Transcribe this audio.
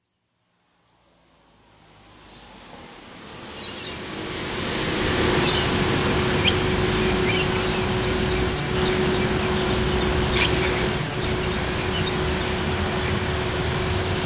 (no speech)